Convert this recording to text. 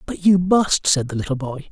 "But you must," said the little boy.